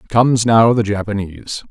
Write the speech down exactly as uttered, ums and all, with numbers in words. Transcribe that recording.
Comes now the Japanese.